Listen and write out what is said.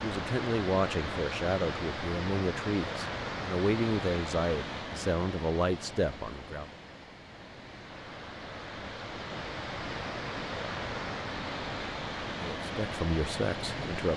He was intently watching for a shadow to appear among the trees, and awaiting with anxiety the sound of a light step on the gravel. I expect from your sex, interrupted